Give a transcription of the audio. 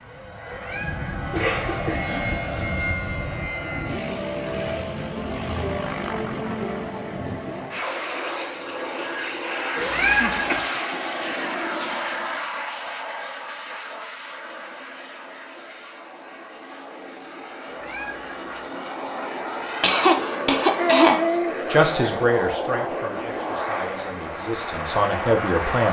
Just his greater strength from exercise and existence on a heavier planet